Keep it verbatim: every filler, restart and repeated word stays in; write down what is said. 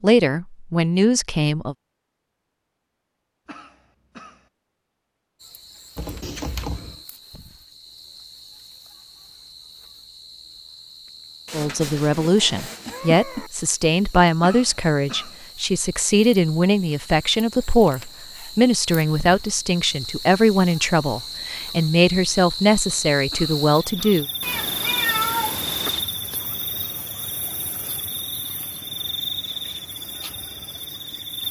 Later, when news came of of the revolution, yet, sustained by a mother's courage, she succeeded in winning the affection of the poor, ministering without distinction to everyone in trouble, and made herself necessary to the well-to-do.